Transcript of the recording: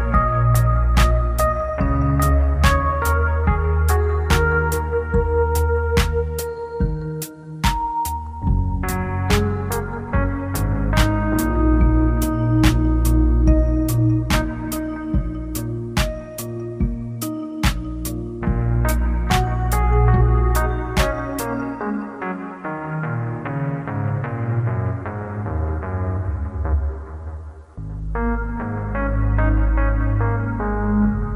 (no speech)